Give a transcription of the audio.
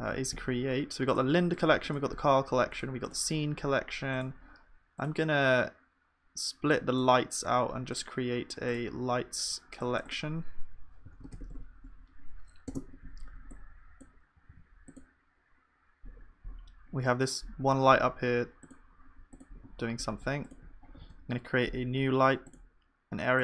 is create. So we've got the Linda collection, we've got the Carl collection, we've got the scene collection. I'm gonna split the lights out and just create a lights collection. We have this one light up here doing something. I'm going to create a new light, an area